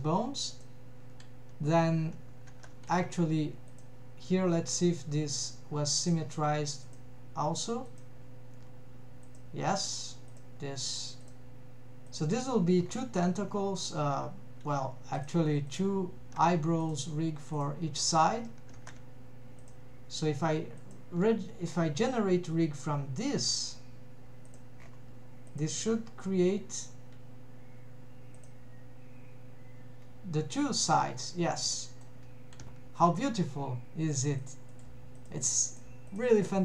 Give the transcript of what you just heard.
bones. Then actually here let's see if this was symmetrized also. Yes, this. So this will be 2 tentacles, well actually 2 eyebrows rigged for each side. So if I generate rig from this should create the 2 sides. Yes, how beautiful is it? It's really fantastic.